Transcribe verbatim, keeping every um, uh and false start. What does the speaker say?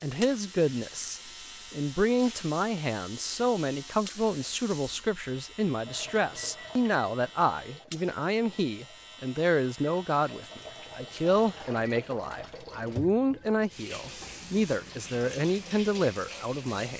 and His goodness, in bringing to my hands so many comfortable and suitable Scriptures in my distress. See now that I, even I am He, and there is no God with me. I kill, and I make alive; I wound, and I heal; neither is there any can deliver out of my hand.